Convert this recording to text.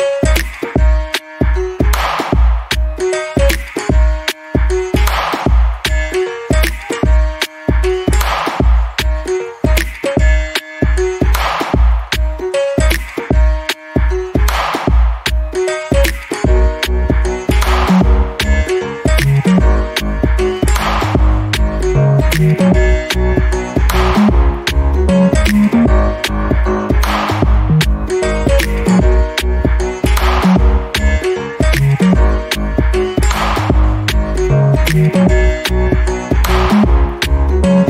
(no speech)